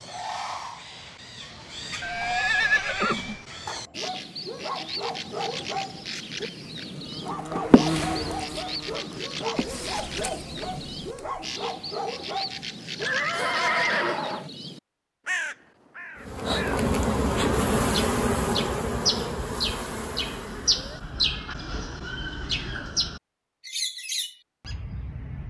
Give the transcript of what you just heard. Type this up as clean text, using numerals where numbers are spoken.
(no speech)